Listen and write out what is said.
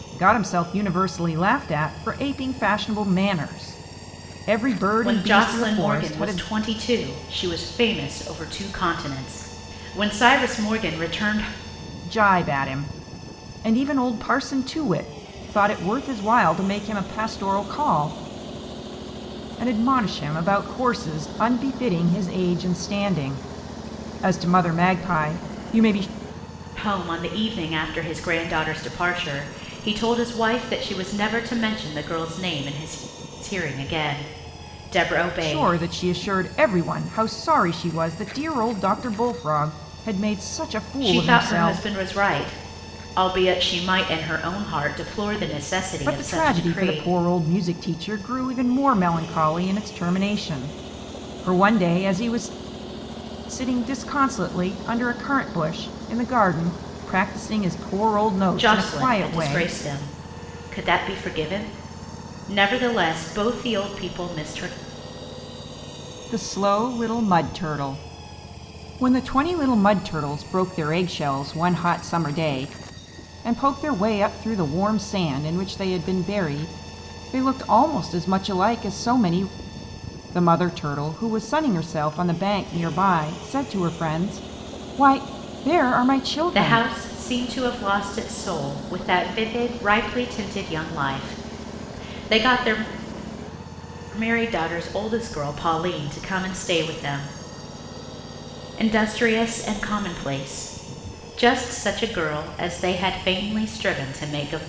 got himself universally laughed at for aping fashionable manners. Every bird and beast in the forest was 22, she was famous over 2 continents. When Cyrus Morgan returned, jibe at him. And even old Parson Too-Wit thought it worth his while to make him a pastoral call and admonish him about courses unbefitting his age and standing. As to Mother Magpie, you may be home on the evening after his granddaughter's departure. He told his wife that she was never to mention the girl's name in his hearing again. Deborah obeyed. Sure that she assured everyone how sorry she was that dear old Dr. Bullfrog had made such a fool of himself. She thought her husband was right, albeit she might in her own heart deplore the necessity of such a decree. But the tragedy for the poor old music teacher grew even more melancholy in its termination. For one day, as he was sitting disconsolately under a currant bush in the garden, practicing his poor old notes in a quiet way. Disgraced him. Could that be forgiven? Nevertheless, both the old people missed her. The slow little mud turtle. When the 20 little mud turtles broke their eggshells one hot summer day and poked their way up through the warm sand in which they had been buried, they looked almost as much alike as so many. The mother turtle, who was sunning herself on the bank nearby, said to her friends, "Why, there are my children." The house seemed to have lost its soul with that vivid, ripely tinted young life. They got their married daughter's oldest girl, Pauline, to come and stay with them. Industrious and commonplace, just such a girl as they had vainly striven to make of